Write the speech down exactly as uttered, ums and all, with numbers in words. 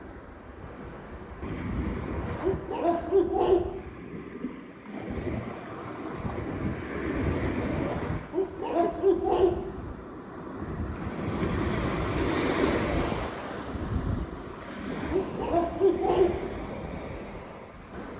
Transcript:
(no speech)